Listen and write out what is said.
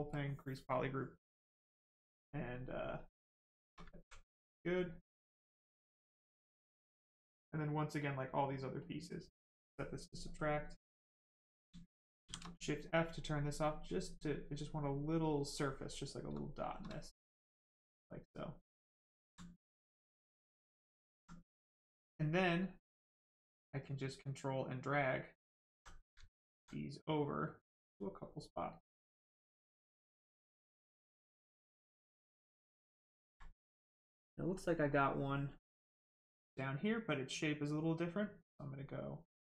thing, increase polygroup, and good. And then once again, like all these other pieces, set this to subtract. Shift F to turn this off. I just want a little surface, just like a little dot in this, like so. And then I can just control and drag these over to a couple spots. It looks like I got one down here, but its shape is a little different. I'm going to go